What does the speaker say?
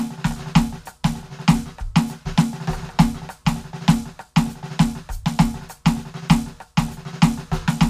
(no speech)